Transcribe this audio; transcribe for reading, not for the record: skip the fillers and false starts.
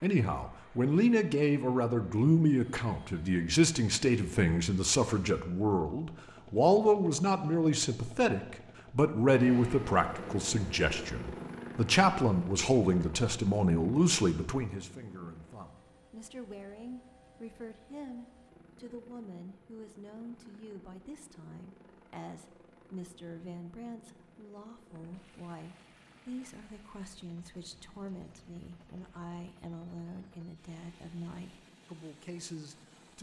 Anyhow, when Lena gave a rather gloomy account of the existing state of things in the suffragette world, Waldo was not merely sympathetic, but ready with a practical suggestion. The chaplain was holding the testimonial loosely between his finger and thumb. Mr. Waring referred him to the woman who is known to you by this time as Mr. Van Brandt's lawful wife. These are the questions which torment me when I am alone in the dead of night. Cases